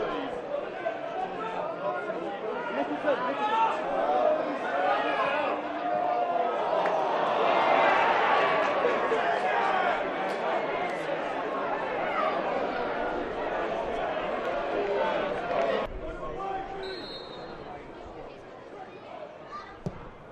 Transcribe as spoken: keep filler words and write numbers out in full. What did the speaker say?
(no speech)